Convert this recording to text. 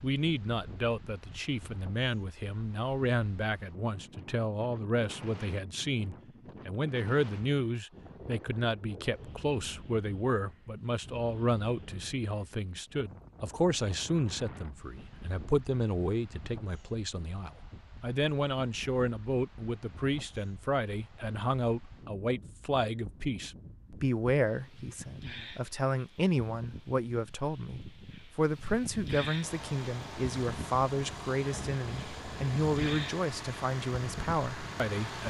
We need not doubt that the chief and the man with him now ran back at once to tell all the rest what they had seen, and when they heard the news, they could not be kept close where they were, but must all run out to see how things stood. Of course, I soon set them free, and have put them in a way to take my place on the isle. I then went on shore in a boat with the priest and Friday, and hung out a white flag of peace. Beware, he said, of telling anyone what you have told me. For the prince who governs the kingdom is your father's greatest enemy, and he will be rejoiced to find you in his power. Friday,